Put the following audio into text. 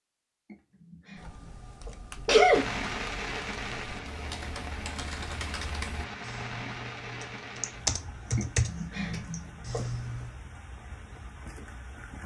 (no speech)